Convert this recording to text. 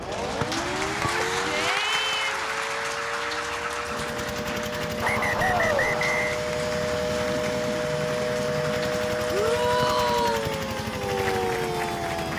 (no speech)